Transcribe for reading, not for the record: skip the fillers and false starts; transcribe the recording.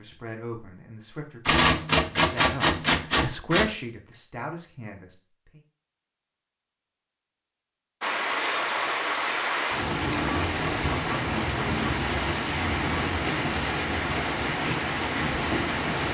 spread open, and the swifter pace set up. A square sheet of the stoutest canvas,